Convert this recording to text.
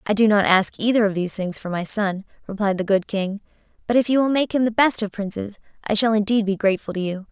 "I do not ask either of these things for my son," replied the good king, "but if you will make him the best of princes, I shall indeed be grateful to you."